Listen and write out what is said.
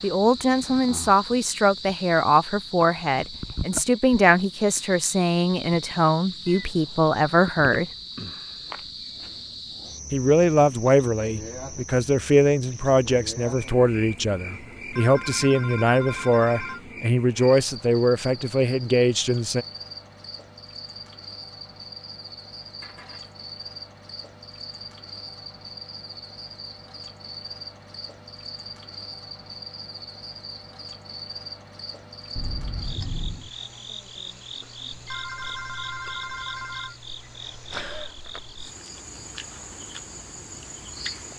The old gentleman softly stroked the hair off her forehead, and stooping down he kissed her, saying in a tone few people ever heard, He really loved Waverley because their feelings and projects never thwarted each other. He hoped to see him united with Flora, and he rejoiced that they were effectively engaged in the same.